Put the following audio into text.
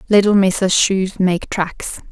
Little Mrs. Shoes Make Tracks.